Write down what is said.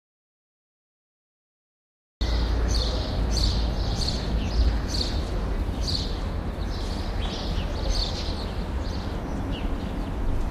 (no speech)